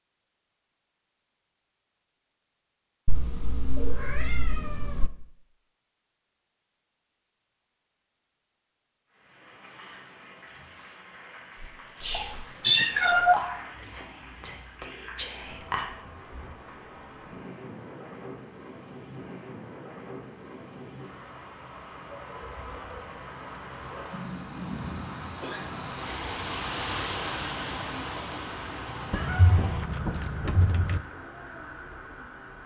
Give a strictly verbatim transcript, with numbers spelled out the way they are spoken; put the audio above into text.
You are listening to D J App.